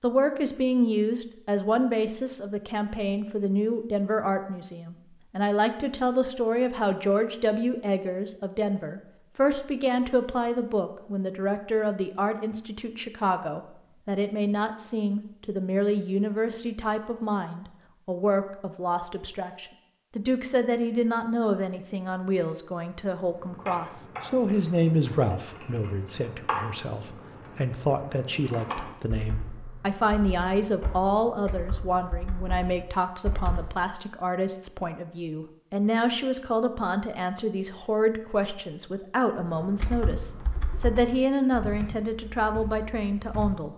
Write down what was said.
The work is being used as one basis of the campaign for the new Denver Art Museum, and I like to tell the story of how George W. Eggers, of Denver, first began to apply the book when the director of the Art Institute Chicago, that it may not seem to the merely university type of mind a work of lost abstraction. The Duke said that he did not know of anything on wheels going to Holcombe Cross. So his name is Ralph, Mildred said to herself, and thought that she liked the name. I find the eyes of all others wandering when I make talks upon the plastic artist's point of view. And now she was called upon to answer these horrid questions without a moment's notice. Said that he and another intended to travel by train to Oundle.